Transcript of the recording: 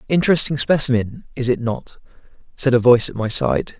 "Interesting specimen, is it not?" said a voice at my side.